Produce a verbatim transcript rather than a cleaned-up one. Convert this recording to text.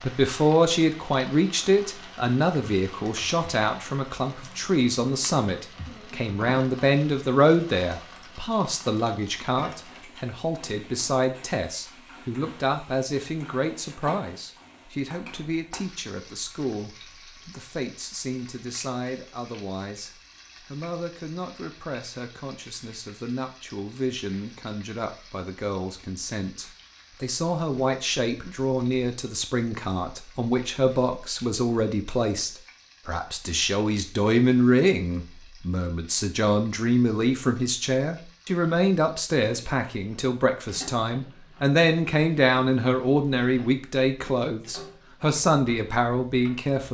But before she had quite reached it, another vehicle shot out from a clump of trees on the summit, came round the bend of the road there, passed the luggage cart, and halted beside Tess, who looked up as if in great surprise. She had hoped to be a teacher at the school, but the fates seemed to decide otherwise. Her mother could not repress her consciousness of the nuptial vision conjured up by the girl's consent. They saw her white shape draw near to the spring cart, on which her box was already placed. "Perhaps to show his diamond ring," murmured Sir John dreamily from his chair. She remained upstairs packing till breakfast time, and then came down in her ordinary week day clothes, her Sunday apparel being carefully